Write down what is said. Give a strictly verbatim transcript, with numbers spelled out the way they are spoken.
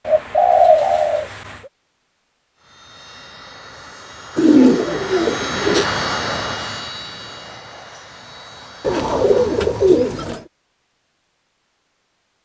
(no speech)